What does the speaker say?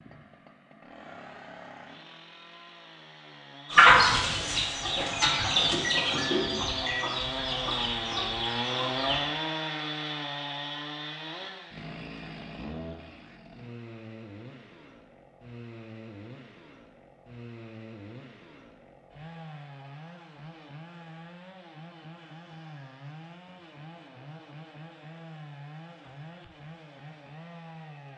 (no speech)